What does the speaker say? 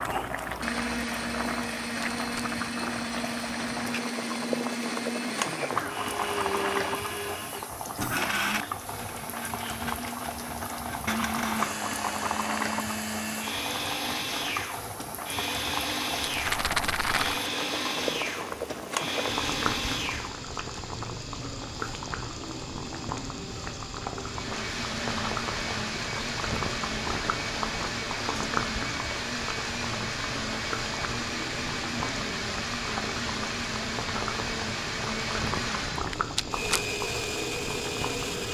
(no speech)